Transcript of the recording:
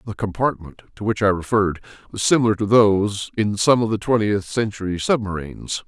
The compartment to which I referred was similar to those in some of the 20th century submarines.